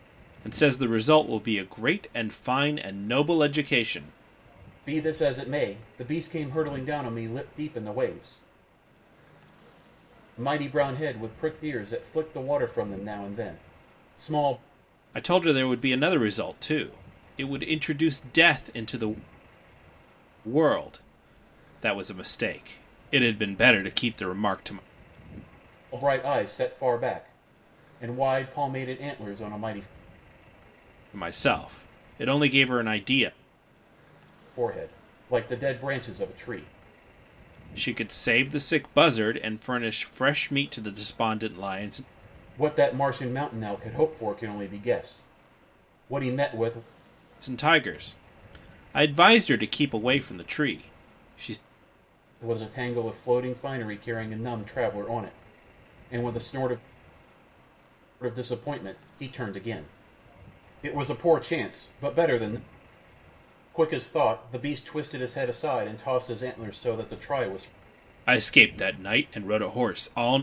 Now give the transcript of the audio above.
and says the result will be a great and fine and noble education. Be this as it may, the beast came hurtling down on me lip deep in the waves. A mighty brown head with pricked ears that flicked the water from them now and then. Small... I told her there would be another result, too. It would introduce death into the world. That was a mistake. It had been better to keep the remark to my... bright eyes set far back, and wide palmated antlers on a mighty... myself. It only gave her an idea. Forehead, like the dead branches of a tree. She could save the sick buzzard and furnish fresh meat to the despondent lions. What that Martian mountain elk had hoped for can only be guessed. What he met with... and tigers. I advised her to keep away from the tree. There was a tangle of floating finery carrying a numbed traveler on it, and with a snort of disappointment, he turned again. It was a poor chance, but better than... Quick as thought, the beast twisted his head aside and tossed his antlers so that the try was... I escaped that night and rode a horse all